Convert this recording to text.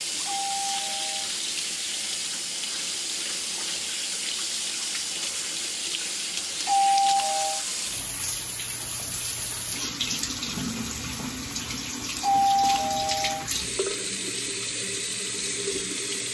(no speech)